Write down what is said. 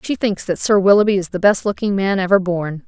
She thinks that Sir Willoughby is the best-looking man ever born.